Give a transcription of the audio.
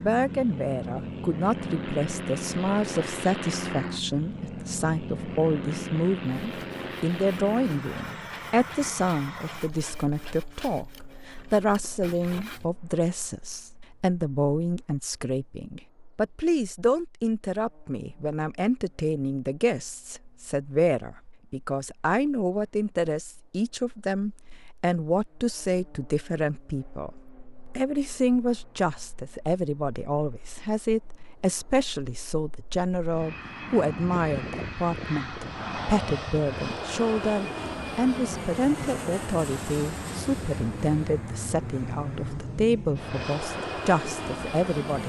Berg and Vera could not repress the smiles of satisfaction at the sight of all this movement in their drawing room, at the sound of the disconnected talk, the rustling of dresses, and the bowing and scraping. "But please don't interrupt me when I'm entertaining the guests," said Vera, "because I know what interests each of them and what to say to different people." Everything was just as everybody always has it, especially so the general, who admired the apartment, patted Berg on the shoulder, and with parental authority superintended the setting out of the table for Boston, just as everybody